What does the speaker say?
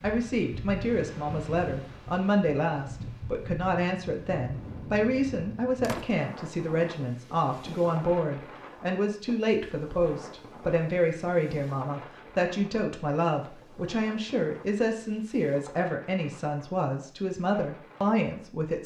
I received my dearest mamma's letter on Monday last, but could not answer it then, by reason I was at camp to see the regiments off to go on board, and was too late for the post. But am very sorry, dear mamma, that you doubt my love, which I am sure is as sincere as ever any son's was to his mother. Alliance with its